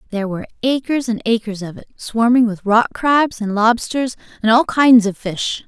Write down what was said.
There were acres and acres of it, swarming with rock crabs and lobsters and all kinds of fish.